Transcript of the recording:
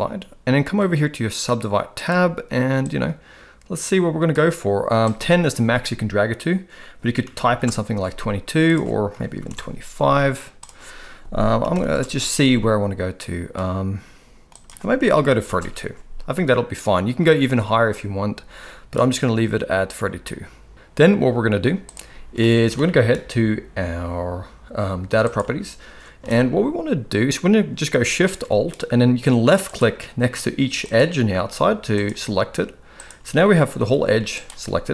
and then come over here to your subdivide tab, and let's see what we're going to go for. 10 is the max you can drag it to, but you could type in something like 22 or maybe even 25. I'm going to just see where I want to go to. Maybe I'll go to 32. I think that'll be fine. You can go even higher if you want, but I'm just going to leave it at 32. Then what we're going to do is we're going to go ahead to our data properties. And what we want to do is we're going to just go Shift Alt, and then you can left click next to each edge on the outside to select it. So now we have the whole edge selected.